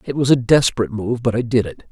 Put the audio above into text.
It was a desperate move, but I did it.